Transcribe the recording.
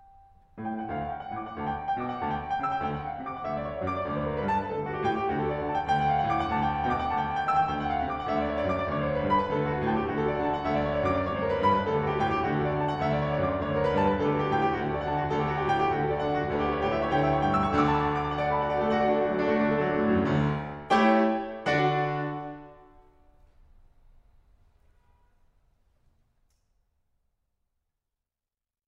(no speech)